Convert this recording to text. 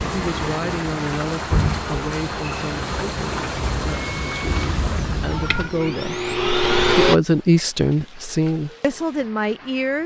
He was riding on an elephant away from some statues and the pagoda. It was an Eastern scene. Whistled in my ears.